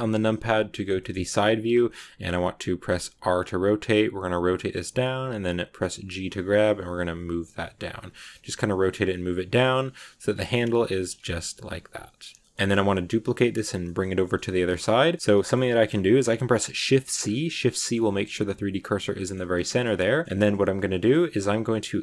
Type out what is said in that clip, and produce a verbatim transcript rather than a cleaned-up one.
on the numpad to go to the side view, and I want to press R to rotate. We're going to rotate this down and then press G to grab, and we're going to move that down. Just kind of rotate it and move it down so that the handle is just like that. And then I want to duplicate this and bring it over to the other side. So something that I can do is I can press Shift C. Shift C will make sure the three D cursor is in the very center there. And then what I'm going to do is I'm going to